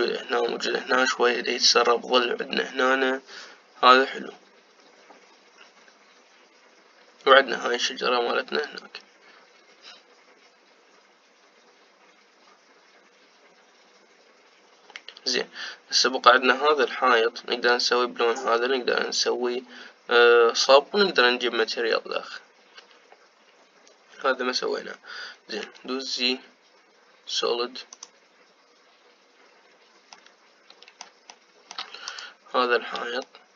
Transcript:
هنا موجود هنا شوية يتسرب ظل عندنا هنا، هذا حلو. وعندنا هاي الشجرة مالتنا هناك. زين هسه بقى عندنا هذا الحائط نقدر نسوي بلون هذا، نقدر نسوي صب ونقدر نجيب ماتيريال داخل. هذا ما سويناه. زين دوز زي سوليد، هذا الحائط